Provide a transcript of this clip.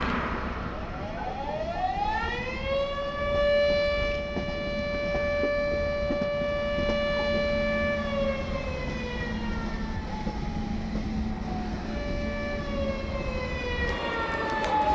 (no speech)